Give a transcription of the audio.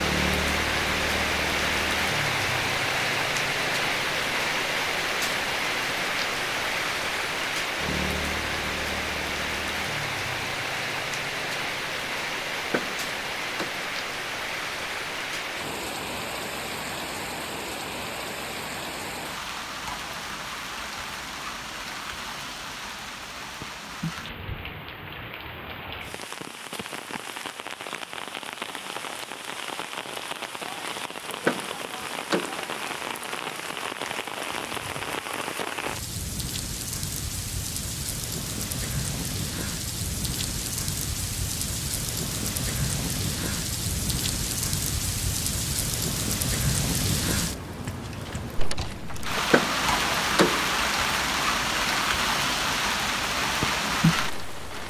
(no speech)